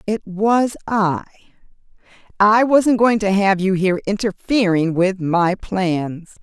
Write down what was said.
It was I. I wasn't going to have you here interfering with my plans.